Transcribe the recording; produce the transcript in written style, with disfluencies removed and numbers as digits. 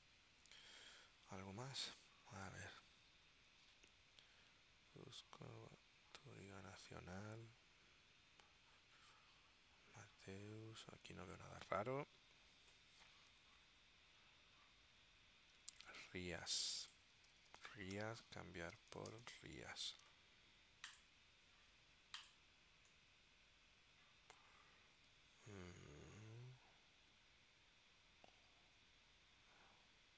¿Algo más? A ver. Busco tu Liga Nacional. Mateus, aquí no veo nada raro. Rías, cambiar por Rías.